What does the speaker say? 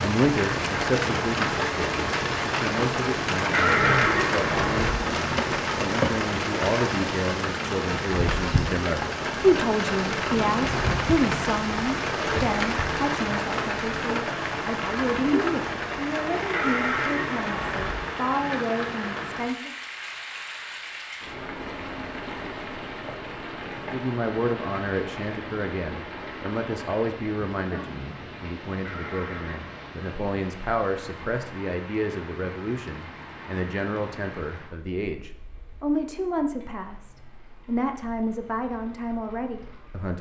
In winter, excessive business activity, for most of its time consists of honest and entering into all the details of its children's relations with their mother. Who told you? He asked. When he saw me. Then, touching us effortlessly, I thought you were being good. We were living beautifully harmlessly, far away from the expensive... Give you my word of honor it shan't occur again, and let this always be a reminder to me," and he pointed to the broken ring, "that Napoleon's power suppressed the ideas of the Revolution and the general temper of the age." Only 2 months have passed, and that time is a bygone time already. The hunt